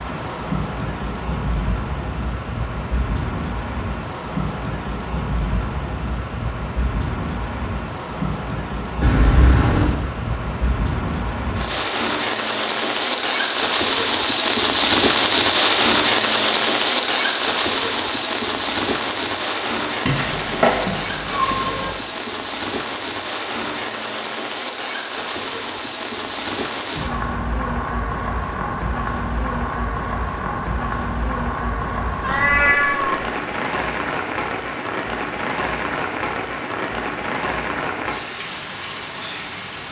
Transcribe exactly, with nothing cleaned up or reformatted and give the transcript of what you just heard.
(no speech)